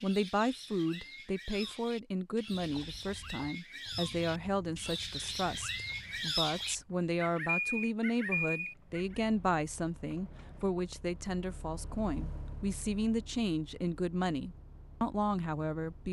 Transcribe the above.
When they buy food, they pay for it in good money the first time, as they are held in such distrust. But when they are about to leave a neighborhood, they again buy something for which they tender false coin, receiving the change in good money. Not long, however,